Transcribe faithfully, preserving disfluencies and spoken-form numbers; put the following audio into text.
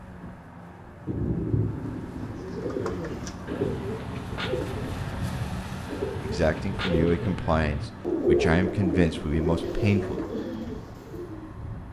Exacting from you a compliance which I am convinced will be most painful